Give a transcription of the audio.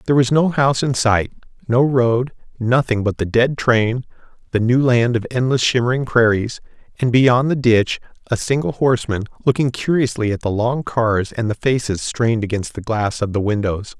There was no house in sight, no road, nothing but the dead train, the new land of endless shimmering prairies, and beyond the ditch, a single horseman looking curiously at the long cars and the faces strained against the glass of the windows.